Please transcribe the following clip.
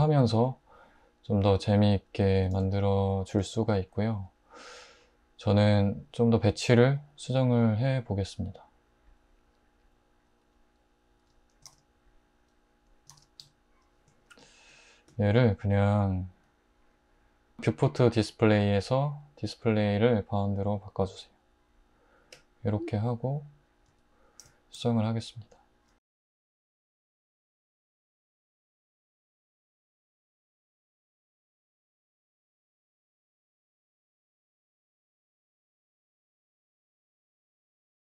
하면서 좀 더 재미있게 만들어 줄 수가 있고요. 저는 좀 더 배치를 수정을 해 보겠습니다. 얘를 그냥 뷰포트 디스플레이에서 디스플레이를 바운드로 바꿔주세요. 이렇게 하고 수정을 하겠습니다.